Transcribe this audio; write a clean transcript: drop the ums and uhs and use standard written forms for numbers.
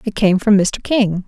It came from Mr. King.